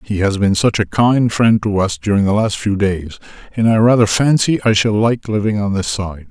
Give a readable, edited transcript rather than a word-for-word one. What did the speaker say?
He has been such a kind friend to us during the last few days, and I rather fancy I shall like living on this side.